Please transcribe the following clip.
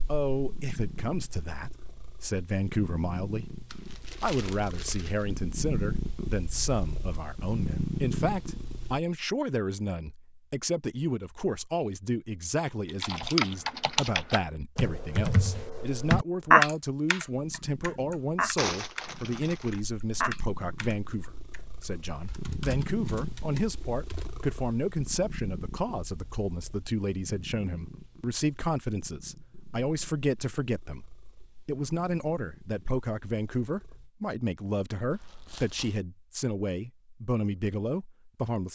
"Oh, if it comes to that," said Vancouver mildly, "I would rather see Harrington senator than some of our own men. In fact, I am sure there is none, except that you would of course always do exactly as you pleased about that and everything else. It is not worthwhile to lose one's temper or one's soul for the iniquities of Mr. Pocock Vancouver," said John. Vancouver, on his part, could form no conception of the cause of the coldness the two ladies had shown him. "Received confidences. I always forget to forget them. It was not in order that Pocock Vancouver might make love to her that she had sent away Bonamy Bigelow, the harmless